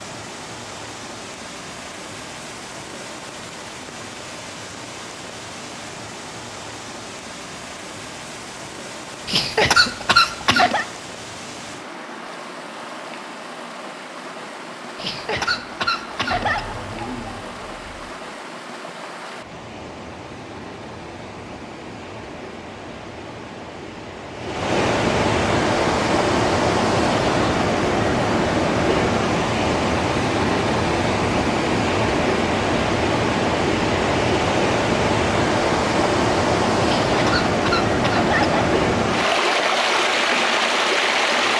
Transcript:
(no speech)